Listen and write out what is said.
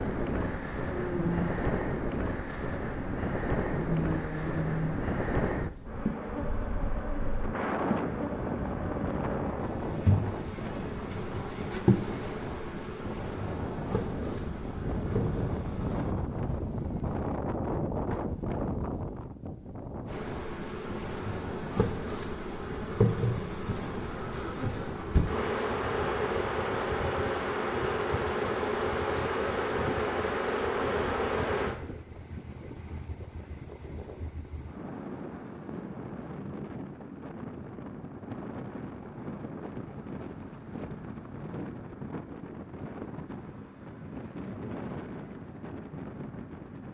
(no speech)